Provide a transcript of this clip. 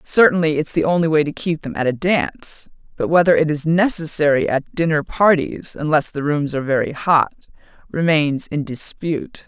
Certainly, it's the only way to keep them at a dance, but whether it is necessary at dinner parties, unless the rooms are very hot, remains in dispute.